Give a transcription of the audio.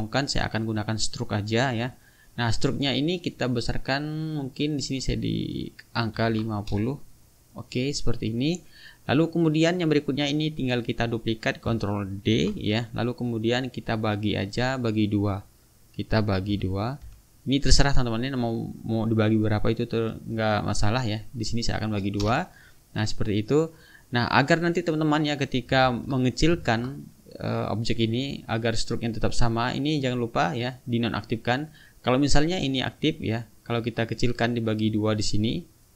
saya akan gunakan stroke aja ya. Nah, stroke-nya ini kita besarkan, mungkin di sini saya di angka 50. Oke, seperti ini. Lalu kemudian yang berikutnya ini tinggal kita duplikat, Ctrl D ya. Lalu kemudian kita bagi aja, bagi 2. Kita bagi 2. Ini terserah teman-teman, mau dibagi berapa itu nggak masalah ya. Di sini saya akan bagi 2. Nah, seperti itu. Nah, agar nanti teman-teman ya ketika mengecilkan objek ini agar stroke-nya tetap sama, ini jangan lupa ya dinonaktifkan. Kalau misalnya ini aktif ya, kalau kita kecilkan dibagi 2 di sini,